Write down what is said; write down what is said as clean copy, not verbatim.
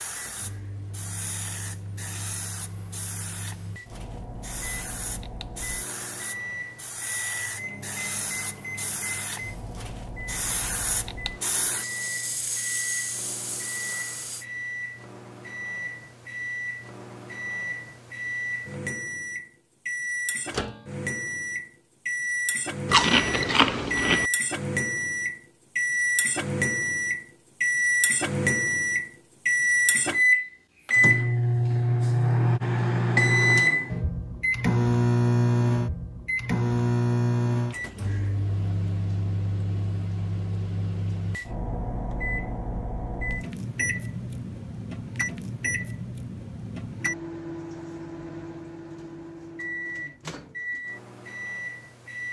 (no speech)